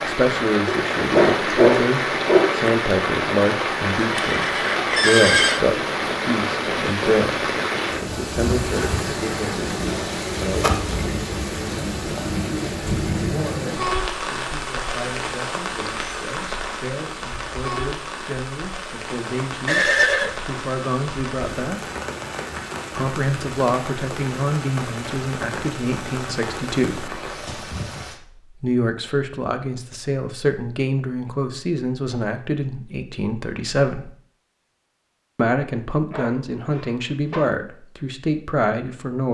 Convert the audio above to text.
Special edition, Portland, Sandpiper, Mark, and Beachman, Whale, Duck, Geese, and Brown, September 3rd, 1860. Before day 2, 2 far gongs we brought back. Comprehensive law protecting non-game rights was enacted in 1862. New York's first law against the sale of certain game during closed seasons was enacted in 1837. Automatic and pump guns in hunting should be barred through state pride if for no